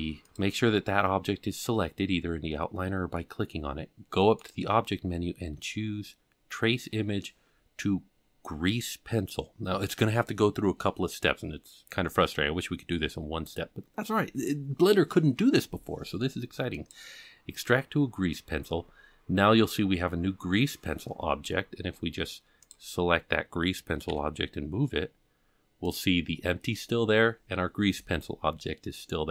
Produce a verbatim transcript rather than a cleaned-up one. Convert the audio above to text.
Make sure that that object is selected either in the outliner or by clicking on it. Go up to the object menu and choose Trace Image to Grease Pencil. Now it's going to have to go through a couple of steps, and it's kind of frustrating. I wish we could do this in one step, but that's all right. Blender couldn't do this before, so this is exciting. Extract to a grease pencil. Now you'll see we have a new grease pencil object, and if we just select that grease pencil object and move it, we'll see the empty still there, and our grease pencil object is still there.